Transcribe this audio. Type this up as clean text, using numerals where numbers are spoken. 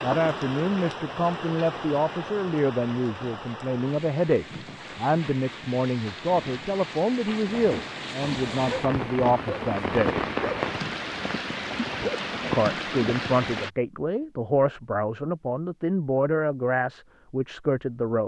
That afternoon, Mr. Compton left the office earlier than usual, complaining of a headache. And the next morning his daughter telephoned that he was ill and would not come to the office that day. Cart stood in front of the gateway, the horse browsing upon the thin border of grass which skirted the road.